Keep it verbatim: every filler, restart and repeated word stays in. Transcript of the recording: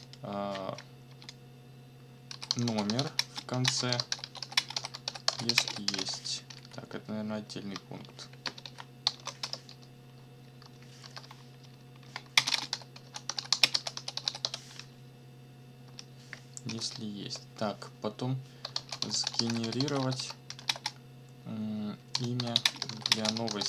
э, номер в конце, если есть. Так, это, наверное, отдельный пункт. Если есть. Так, потом сгенерировать м, имя для новой